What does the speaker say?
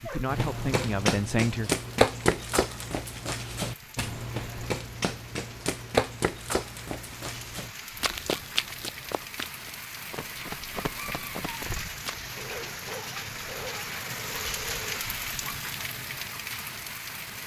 You could not help thinking of it and saying to yourself,